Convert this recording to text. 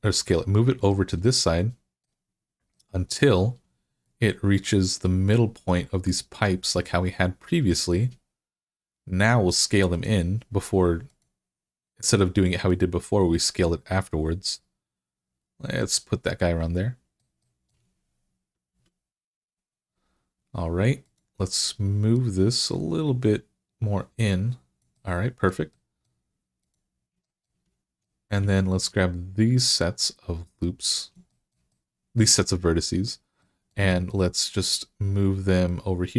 or scale it, move it over to this side until it reaches the middle point of these pipes like how we had previously. Now we'll scale them in before, instead of doing it how we did before, we scaled it afterwards. Let's put that guy around there. All right, let's move this a little bit more in. All right, perfect. And then let's grab these sets of loops, these sets of vertices, and let's just move them over here.